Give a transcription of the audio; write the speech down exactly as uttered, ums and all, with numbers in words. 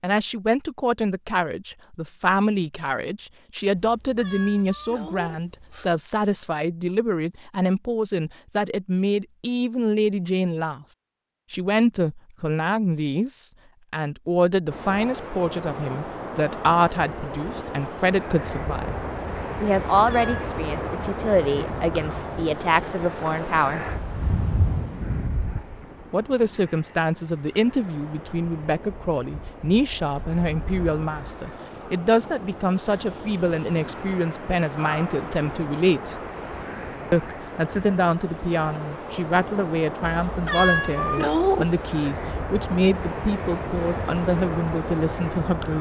And as she went to court in the carriage, the family carriage, she adopted a demeanor so grand, self-satisfied, deliberate, and imposing that it made even Lady Jane laugh. She went to Colnaghy's and ordered the finest portrait of him that art had produced and credit could supply. We have already experienced its utility against the attacks of a foreign power. What were the circumstances of the interview between Rebecca Crawley, nee Sharp, and her imperial master? It does not become such a feeble and inexperienced pen as mine to attempt to relate. Look, had sitting down to the piano, she rattled away a triumphant voluntary no. on the keys, which made the people pause under her window to listen to her